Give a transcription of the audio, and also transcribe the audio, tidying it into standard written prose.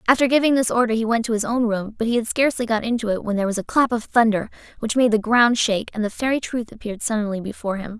After giving this order, he went to his own room, but he had scarcely got into it when there was a clap of thunder, which made the ground shake, and the fairy Truth appeared suddenly before him.